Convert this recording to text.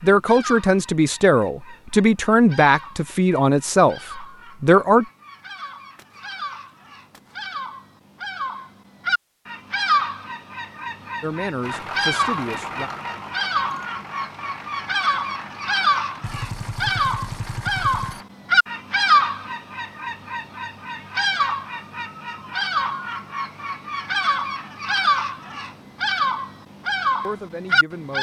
Their culture tends to be sterile, to be turned back to feed on itself. Their art their manners, fastidious. Worth of any given mode.